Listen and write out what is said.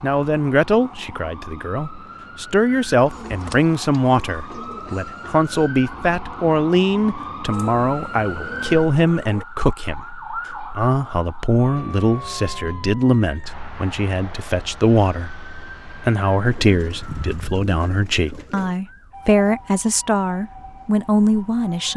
"Now then, Gretel," she cried to the girl, "stir yourself and bring some water. Let Hansel be fat or lean, tomorrow I will kill him and cook him." Ah, how the poor little sister did lament when she had to fetch the water, and how her tears did flow down her cheek. I, fair as a star, when only one is shining.